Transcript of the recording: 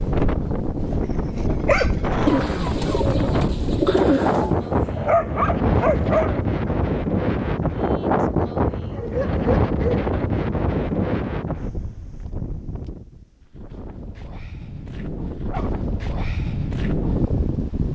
(no speech)